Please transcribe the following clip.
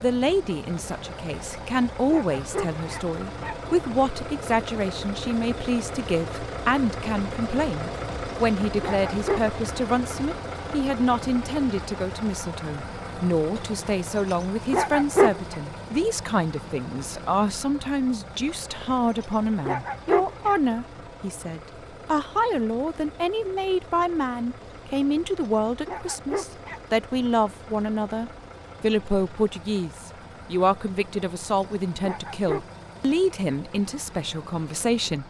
The lady in such a case can always tell her story, with what exaggeration she may please to give, and can complain. When he declared his purpose to Runciman, he had not intended to go to Mistletoe, nor to stay so long with his friend Surbiton. These kind of things are sometimes deuced hard upon a man. "Your honour," he said, "a higher law than any made by man came into the world at Christmas, that we love one another." "Filippo Portuguese, you are convicted of assault with intent to kill." Lead him into special conversation.